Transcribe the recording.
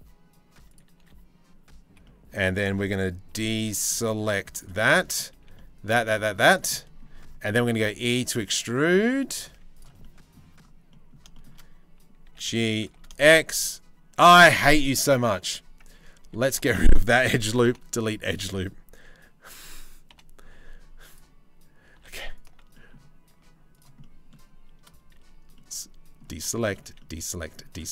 And then we're going to deselect that. That. And then we're going to go E to extrude. GX. I hate you so much. Let's get rid of that edge loop. Delete edge loop. Okay. Deselect.